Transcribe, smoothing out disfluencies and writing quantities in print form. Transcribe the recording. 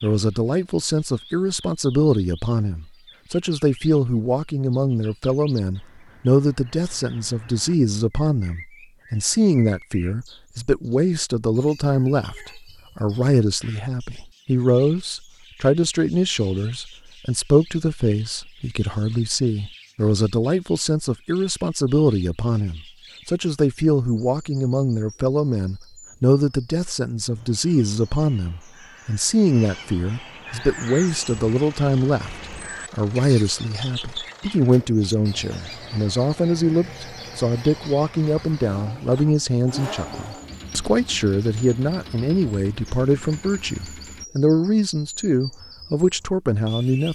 There was a delightful sense of irresponsibility upon him, such as they feel who, walking among their fellow men, know that the death sentence of disease is upon them, and seeing that fear is but waste of the little time left, are riotously happy. He rose, tried to straighten his shoulders, and spoke to the face he could hardly see. There was a delightful sense of irresponsibility upon him, such as they feel who, walking among their fellow men, know that the death sentence of disease is upon them, and seeing that fear is but waste of the little time left, are riotously happy. He went to his own chair, and as often as he looked, saw Dick walking up and down, rubbing his hands and chuckling. He was quite sure that he had not in any way departed from virtue, and there were reasons, too, of which Torpenhow knew nothing.